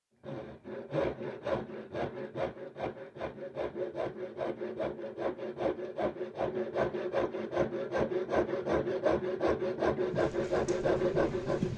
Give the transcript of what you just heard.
(no speech)